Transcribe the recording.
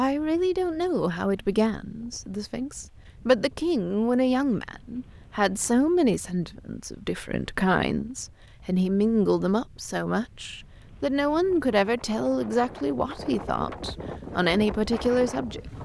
I really don't know how it began, said the Sphinx, but the king, when a young man, had so many sentiments of different kinds, and he mingled them up so much, that no one could ever tell exactly what he thought on any particular subject.